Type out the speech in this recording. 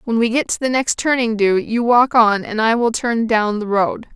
When we get to the next turning, you walk on, and I will turn down the road.